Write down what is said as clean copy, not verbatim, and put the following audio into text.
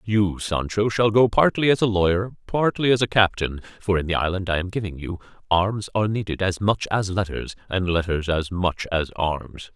You, Sancho, shall go partly as a lawyer, partly as a captain, for in the island I am giving you, arms are needed as much as letters, and letters as much as arms.